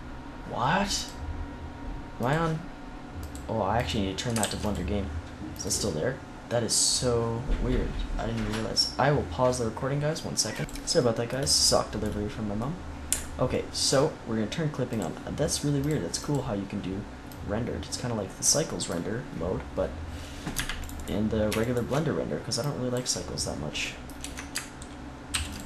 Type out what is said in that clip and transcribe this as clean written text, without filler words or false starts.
What? Am I on? Oh, I actually need to turn that to Blender Game. Is that still there? That is so weird. I didn't even realize. I will pause the recording, guys. 1 second. Sorry about that, guys. Sock delivery from my mom. Okay, so we're going to turn clipping on. That's really weird. That's cool how you can do rendered. It's kind of like the cycles render mode, but in the regular Blender render, because I don't really like cycles that much.